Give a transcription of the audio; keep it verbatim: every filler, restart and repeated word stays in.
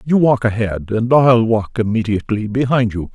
You walk ahead, and I'll walk immediately behind you.